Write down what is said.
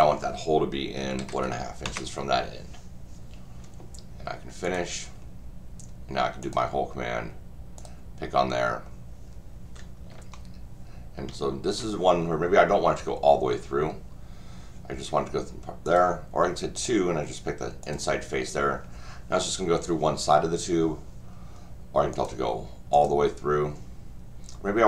I want that hole to be in 1.5 inches from that end. And I can finish. And now I can do my hole command, pick on there. And so this is one where maybe I don't want it to go all the way through. I just want it to go through there, or I can say 2 and I just pick the inside face there. Now it's just going to go through one side of the tube, or I can tell it to go all the way through. Maybe I